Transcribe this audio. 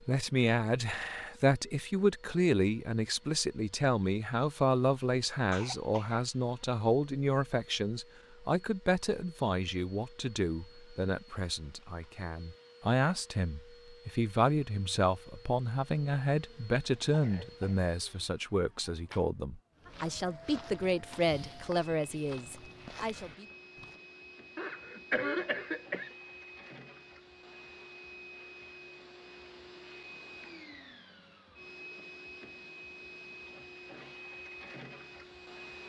Let me add that if you would clearly and explicitly tell me how far Lovelace has or has not a hold in your affections, I could better advise you what to do than at present I can. I asked him if he valued himself upon having a head better turned than theirs for such works, as he called them. I shall beat the great Fred, clever as he is. I shall beat...